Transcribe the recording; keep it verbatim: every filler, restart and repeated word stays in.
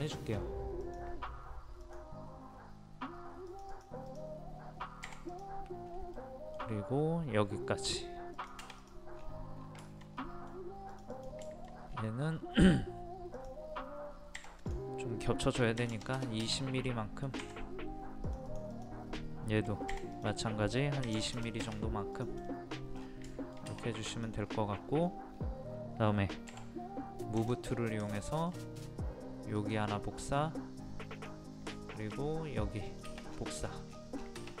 해줄게요. 그리고 여기까지. 얘는 좀 겹쳐줘야 되니까 이십 밀리미터만큼, 얘도 마찬가지 한 이십 밀리미터 정도만큼 이렇게 해주시면 될 것 같고, 그 다음에 무브 툴을 이용해서 여기 하나 복사, 그리고 여기 복사